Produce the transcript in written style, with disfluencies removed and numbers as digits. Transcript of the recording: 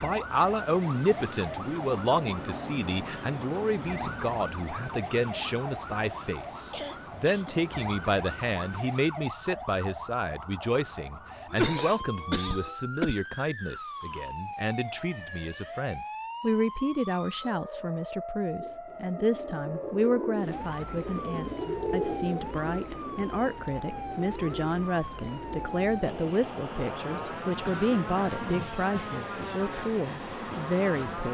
By Allah omnipotent, we were longing to see thee, and glory be to God who hath again shown us thy face. Then taking me by the hand, he made me sit by his side, rejoicing, and he welcomed me with familiar kindness again, and entreated me as a friend. We repeated our shouts for Mr. Preuss, and this time we were gratified with an answer. Life seemed bright. An art critic, Mr. John Ruskin, declared that the Whistler pictures, which were being bought at big prices, were poor, very poor.